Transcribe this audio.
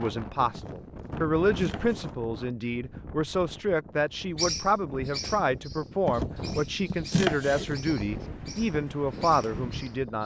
was impossible. Her religious principles, indeed, were so strict that she would probably have tried to perform what she considered as her duty, even to a father whom she did not